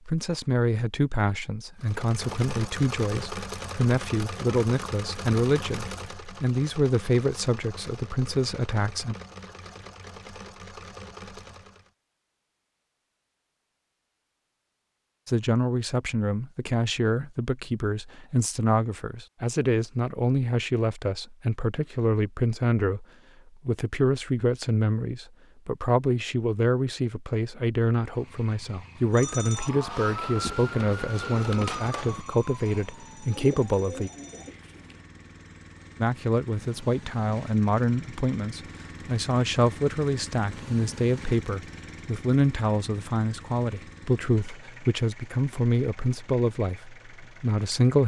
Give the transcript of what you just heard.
Princess Mary had 2 passions, and consequently 2 joys, her nephew, little Nicholas, and religion, and these were the favorite subjects of the Princess Ataxin. The general reception room, the cashier, the bookkeepers, and stenographers. As it is, not only has she left us, and particularly Prince Andrew, with the purest regrets and memories, but probably she will there receive a place I dare not hope for myself. You write that in Petersburg he is spoken of as one of the most active, cultivated, and capable of the immaculate with its white tile and modern appointments. I saw a shelf literally stacked in this day of paper with linen towels of the finest quality. Truth, which has become for me a principle of life. Not a single